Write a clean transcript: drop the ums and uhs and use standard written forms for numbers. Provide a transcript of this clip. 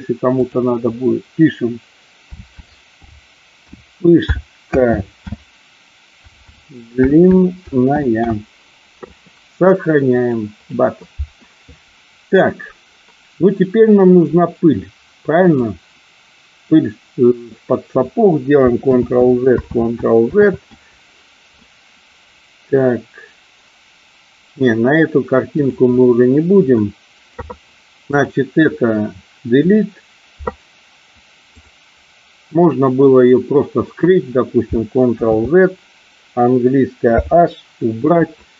Если кому-то надо будет, пишем вспышка длинная. Сохраняем. Бац. Так. Ну теперь нам нужна пыль. Правильно? Пыль под сапог. Делаем Ctrl-Z, Ctrl-Z. Так. Не, на эту картинку мы уже не будем. Значит, это Delete. Можно было ее просто скрыть, допустим, Ctrl-Z, английская H убрать.